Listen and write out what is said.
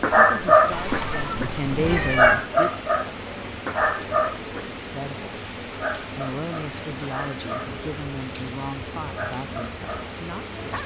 I think we tried like for 10 days I lost it. Incredible. An erroneous physiology had given them a wrong thought about themselves, not the